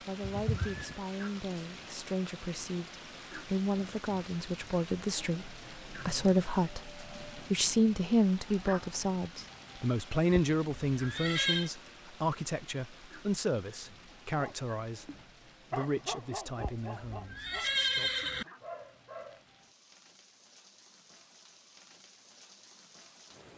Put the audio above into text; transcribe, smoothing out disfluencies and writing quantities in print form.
By the light of the expiring day, the stranger perceived, in one of the gardens which bordered the street, a sort of hut, which seemed to him to be built of sods. The most plain and durable things in furnishings, architecture, and service characterise the rich of this type in their homes.